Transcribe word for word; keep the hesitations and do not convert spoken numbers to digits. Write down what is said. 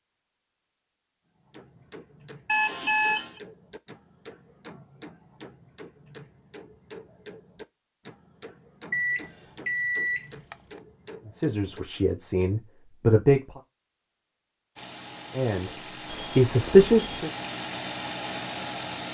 Scissors which she had seen, but a big pocket and a suspicious